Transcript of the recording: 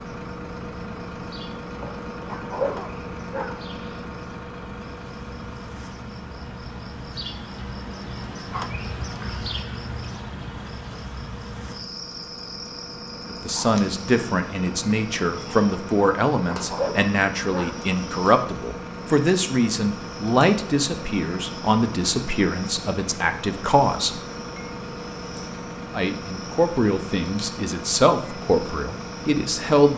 The sun is different in its nature from the four elements and naturally incorruptible. For this reason, light disappears on the disappearance of its active cause. Light in corporeal things is itself corporeal. It is held